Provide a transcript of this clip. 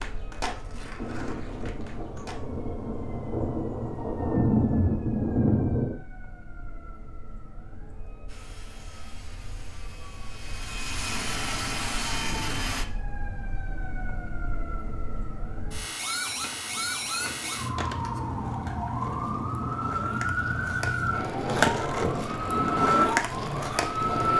(no speech)